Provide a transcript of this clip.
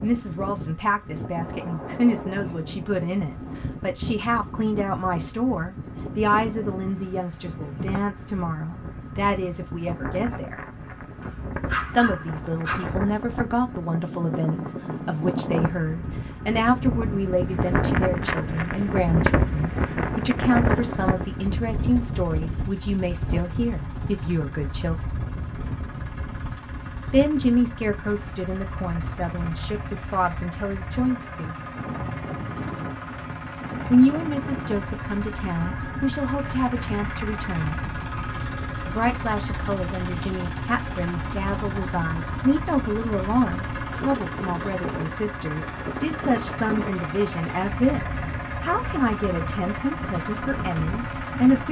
Mrs. Ralston packed this basket, and goodness knows what she put in it. But she half cleaned out my store. The eyes of the Lindsay youngsters will dance tomorrow. That is, if we ever get there. Some of these little people never forgot the wonderful events of which they heard, and afterward related them to their children and grandchildren, which accounts for some of the interesting stories which you may still hear if you are good children. Then Jimmy Scarecrow stood in the corn stubble and shook with sobs until his joints creaked. When you and Mrs. Joseph come to town, we shall hope to have a chance to return. A bright flash of colors under Jimmy's hat brim dazzled his eyes, and he felt a little alarmed. Troubled small brothers and sisters did such sums in division as this: how can I get a 10-cent present for Emmy and a